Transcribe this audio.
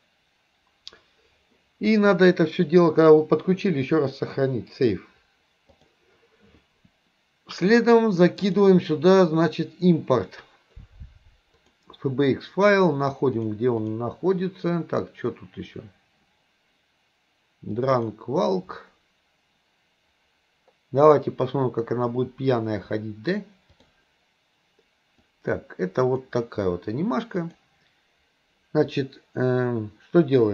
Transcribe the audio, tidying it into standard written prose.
И надо это все дело, когда вы подключили, еще раз сохранить, сейв. Следом закидываем сюда, значит, импорт. FBX файл, находим, где он находится. Так, что тут еще? Drunkvalk. Давайте посмотрим, как она будет пьяная ходить, да? Так, это вот такая вот анимашка. Значит, что делаем?